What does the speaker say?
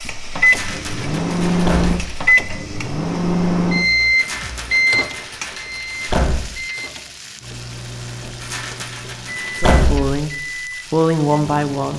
Falling one by one.